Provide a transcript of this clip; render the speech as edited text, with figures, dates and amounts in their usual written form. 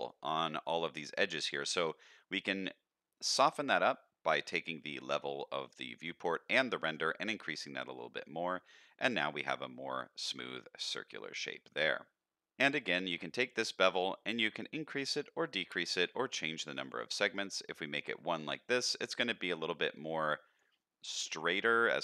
on all of these edges here. So we can soften that up by taking the level of the viewport and the render and increasing that a little bit more. And now we have a more smooth circular shape there. And again, you can take this bevel and you can increase it or decrease it or change the number of segments. If we make it 1 like this, it's going to be a little bit more straighter as